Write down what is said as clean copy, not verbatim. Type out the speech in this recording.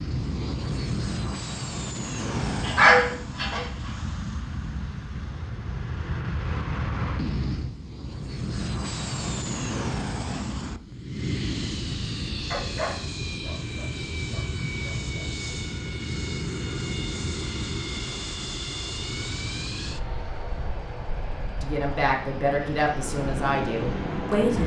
Get him back, they better get up as soon as I do. Wait